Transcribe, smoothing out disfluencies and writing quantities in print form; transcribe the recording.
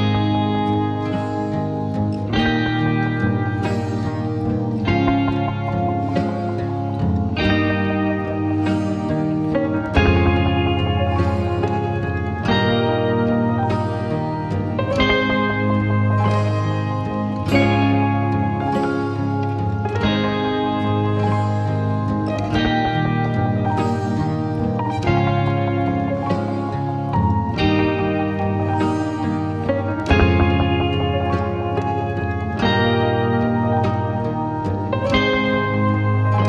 (no speech)